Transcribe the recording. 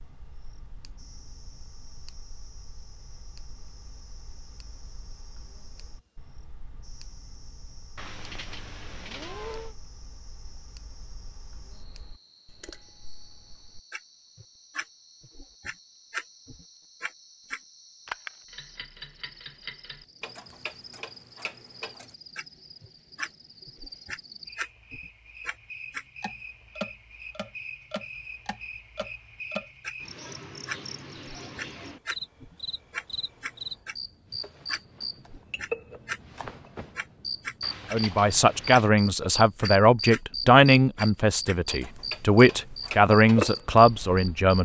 Only by such gatherings as have for their object dining and festivity, to wit, gatherings at clubs or in German